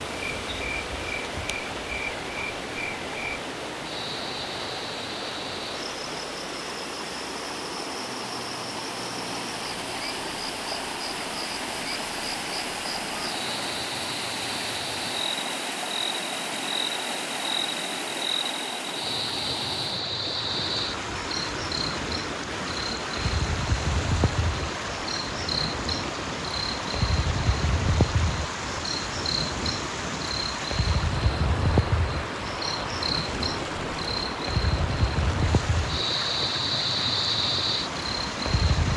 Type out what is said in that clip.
(no speech)